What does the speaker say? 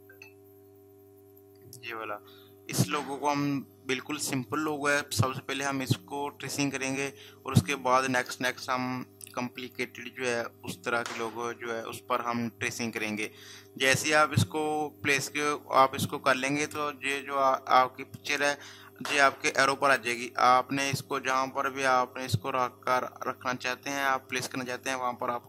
ये वाला। इस लोगो को हम बिल्कुल सिंपल लोगो है, सबसे पहले हम इसको ट्रेसिंग करेंगे और उसके बाद नेक्स्ट हम कॉम्प्लिकेटेड जो है उस तरह के लोगो जो है उस पर हम ट्रेसिंग करेंगे। जैसे ही आप इसको आप इसको कर लेंगे तो ये जो आपकी पिक्चर है ये आपके एरो पर आ जाएगी। आपने इसको जहाँ पर भी आपने इसको रखना चाहते हैं, आप प्लेस करना चाहते हैं, वहाँ पर आप